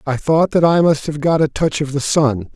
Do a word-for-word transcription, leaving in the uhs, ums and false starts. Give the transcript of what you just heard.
I thought that I must have got a touch of the sun,